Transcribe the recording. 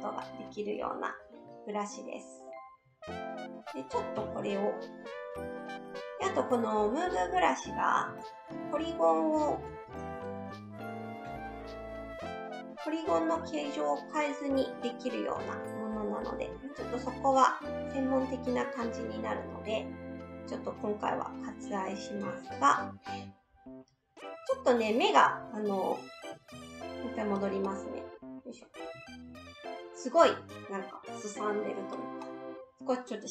ことができるようなブラシです。で、ちょっとこれを、あとこのムーブブラシがポリゴンの形状を変えずにできるようなものなので、ちょっとそこは専門的な感じになるので、ちょっと今回は割愛しますが、ちょっとね、目が、もう一回戻りますね。よいしょ。すごい、なんか、すさんでるというか、少しちょっと